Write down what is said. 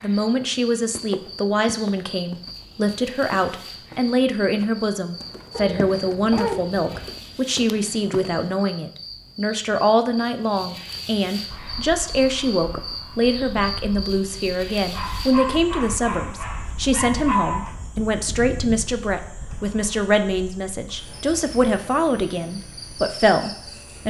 The moment she was asleep, the wise woman came, lifted her out, and laid her in her bosom, fed her with a wonderful milk, which she received without knowing it, nursed her all the night long, and, just ere she woke, laid her back in the blue sphere again. When they came to the suburbs, she sent him home, and went straight to Mr. Brett with Mr. Redmain's message. Joseph would have followed again, but fell,